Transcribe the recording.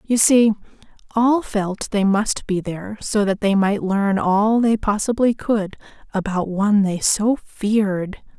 You see, all felt they must be there so that they might learn all they possibly could about one they so feared.